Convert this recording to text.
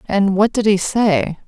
And what did he say?